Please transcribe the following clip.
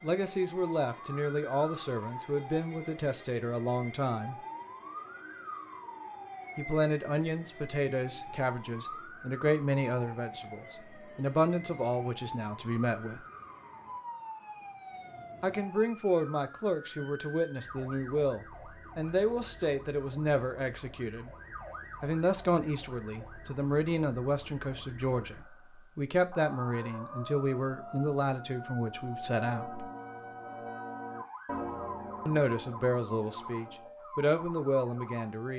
Legacies were left to nearly all the servants who had been with the testator a long time. He planted onions, potatoes, cabbages, and a great many other vegetables, in abundance of all which is now to be met with. I can bring forward my clerks who were to witness the new will, and they will state that it was never executed. Having thus gone eastwardly to the meridian of the western coast of Georgia, we kept that meridian until we were in the latitude from which we set out. Notice of Barrow's little speech, but opened the will and began to read.